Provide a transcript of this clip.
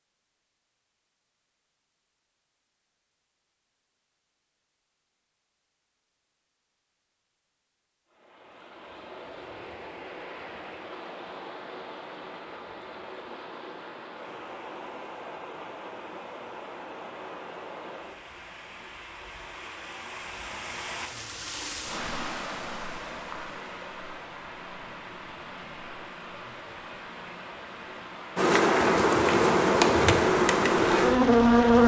(no speech)